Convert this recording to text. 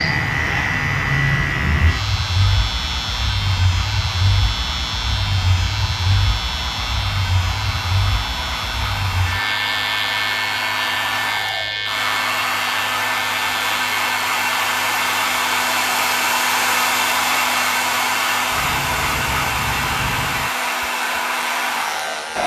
(no speech)